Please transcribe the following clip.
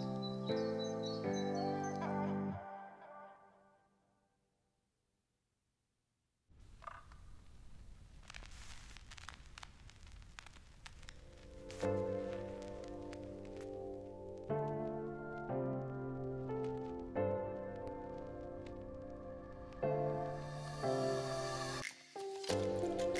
(no speech)